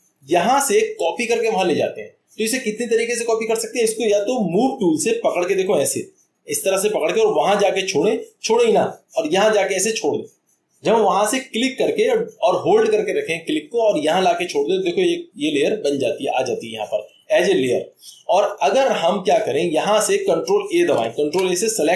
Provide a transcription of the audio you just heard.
यहां से कॉपी करके वहां ले जाते हैं। तो इसे कितने तरीके से कॉपी कर सकते हैं, इसको या तो मूव टूल से पकड़ के देखो, ऐसे इस तरह से पकड़ के और वहां जाके छोड़े ही ना, और यहां जाके ऐसे छोड़ दे। जब वहां से क्लिक करके और होल्ड करके रखें क्लिक को और यहां लाके छोड़ दे, देखो ये लेयर बन जाती है, आ जाती है यहाँ पर एज ए लेयर। और अगर हम क्या करें, यहां से कंट्रोल ए दबाएं, कंट्रोल ए से सेलेक्ट